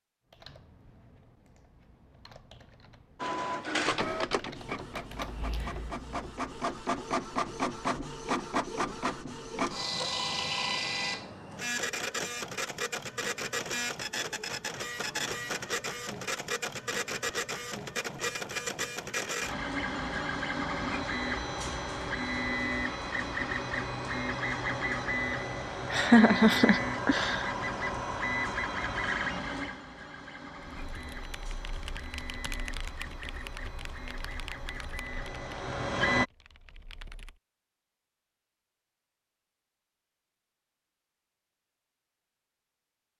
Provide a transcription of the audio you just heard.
(no speech)